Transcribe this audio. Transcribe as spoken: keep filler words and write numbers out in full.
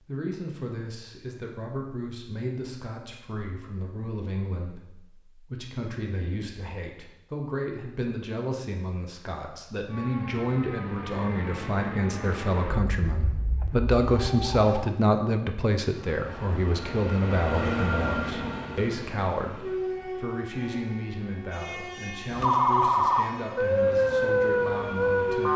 The reason for this is that Robert Bruce made the Scots free from the rule of England, which country they used to hate. So great had been the jealousy among the Scots that many joined Edward's army to fight against their fellow countrymen. But Douglas himself did not live to place it there, for he was killed in a battle with the Moors. Base coward, for refusing to meet him in battle, and challenged Bruce to stand up to him as a soldier at Loudon on the tenth